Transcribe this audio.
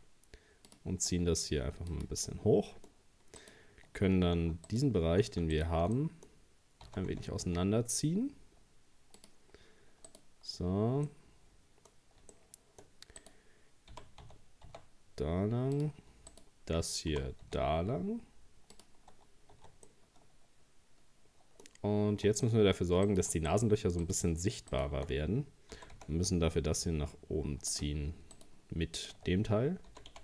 und ziehen das hier einfach mal ein bisschen hoch. Können dann diesen Bereich, den wir haben, ein wenig auseinanderziehen. So. Da lang. Das hier da lang. Und jetzt müssen wir dafür sorgen, dass die Nasenlöcher so ein bisschen sichtbarer werden. Wir müssen dafür das hier nach oben ziehen mit dem Teil.